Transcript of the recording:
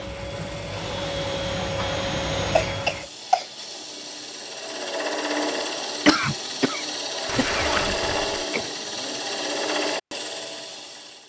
(no speech)